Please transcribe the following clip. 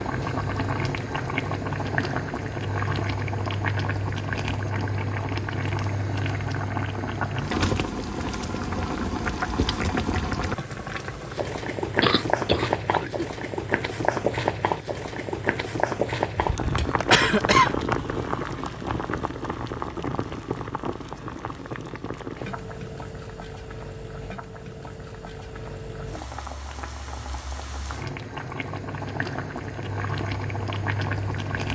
(no speech)